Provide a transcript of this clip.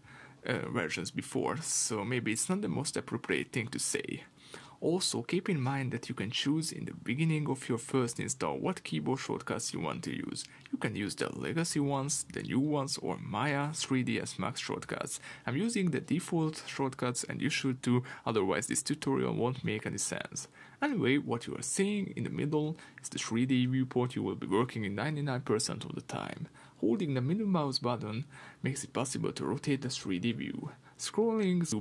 versions before, so maybe it's not the most appropriate thing to say. Also, keep in mind that you can choose in the beginning of your first install what keyboard shortcuts you want to use. You can use the legacy ones, the new ones, or Maya 3ds Max shortcuts. I'm using the default shortcuts and you should too, otherwise this tutorial won't make any sense. Anyway, what you are seeing in the middle is the 3D viewport you will be working in 99% of the time. Holding the middle mouse button makes it possible to rotate the 3D view. Scrolling